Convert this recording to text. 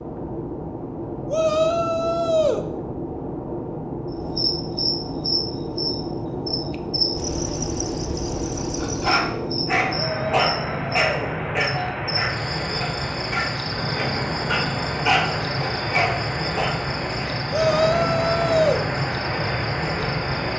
Woo!